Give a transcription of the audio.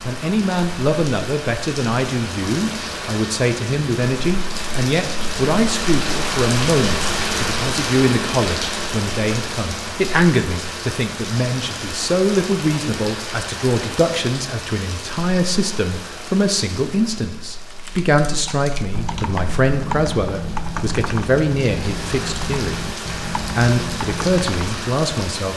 Can any man love another better than I do you? I would say to him with energy, and yet would I scruple for a moment to deposit you in the college when the day had come. It angered me to think that men should be so little reasonable as to draw deductions as to an entire system from a single instance. It began to strike me that my friend Crasweller was getting very near his fixed theory, and it occurred to me to ask myself